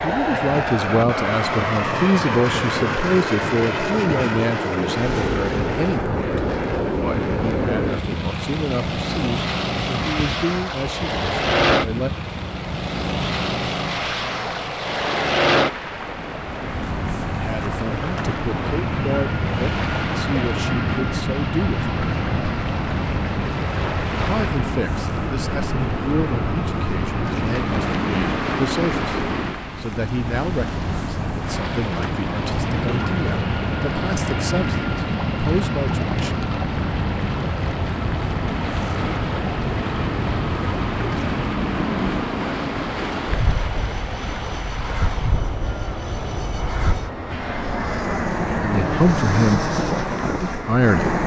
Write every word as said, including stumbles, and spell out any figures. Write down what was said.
We would have liked as well to ask her how feasible she supposed it for any young man to resemble her at any point, but he had, after all, soon enough perceived that he was doing as she wished, and let had it from her to put Kate Bart in it and see what she could so do with her. Quietly fixed, this estimate grew on each occasion as Agnes engaged with the sophist, so that he now recognized in it something like the artistic idea, the plastic substance, opposed by tradition. And yet home for him with irony.